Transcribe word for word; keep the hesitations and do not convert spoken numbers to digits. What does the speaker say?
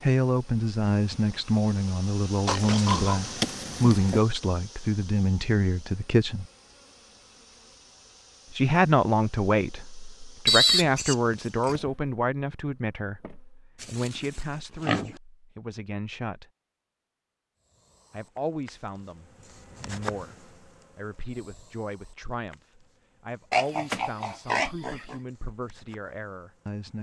Hale opened his eyes next morning on the little old woman in black, moving ghost-like through the dim interior to the kitchen. She had not long to wait. Directly afterwards, the door was opened wide enough to admit her, and when she had passed through, it was again shut. I have always found them, and more. I repeat it with joy, with triumph. I have always found some proof of human perversity or error.